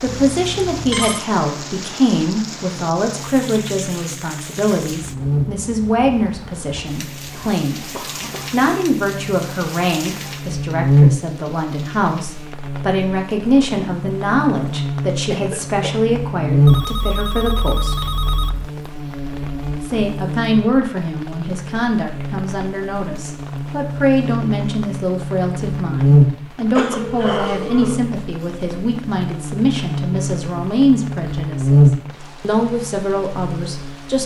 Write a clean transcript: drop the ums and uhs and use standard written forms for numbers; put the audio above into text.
The position that he had held became, with all its privileges and responsibilities, Mrs. Wagner's position, claimed, not in virtue of her rank as directress of the London house, but in recognition of the knowledge that she had specially acquired to fit her for the post. Say a kind word for him when his conduct comes under notice, but pray don't mention his little frailty of mind, and don't suppose I have any sympathy with his weak-minded submission to Mrs. Romaine's prejudices, along with several others, just